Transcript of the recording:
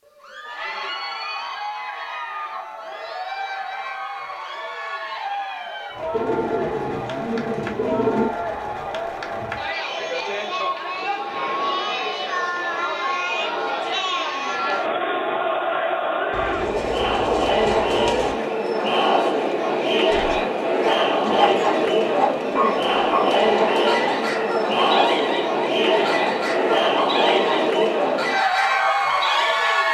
(no speech)